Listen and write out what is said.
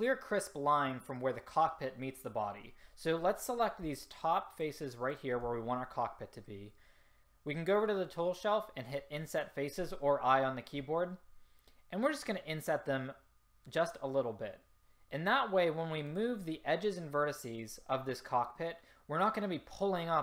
clear, crisp line from where the cockpit meets the body. So let's select these top faces right here where we want our cockpit to be. We can go over to the tool shelf and hit Inset Faces or I on the keyboard. And we're just going to inset them just a little bit. And that way, when we move the edges and vertices of this cockpit, we're not going to be pulling up